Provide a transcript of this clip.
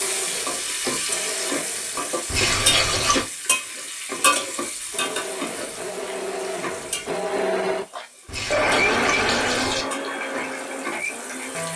(no speech)